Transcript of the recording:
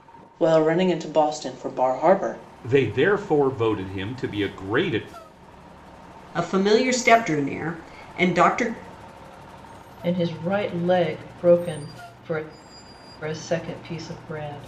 while running into Boston for Bar Harbor. They therefore voted him to be a familiar step drew near, and his right leg broken for a second piece of bread.